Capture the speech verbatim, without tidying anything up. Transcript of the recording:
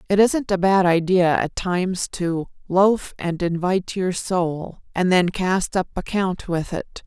It isn't a bad idea at times to loaf and invite your soul, and then cast up account with it.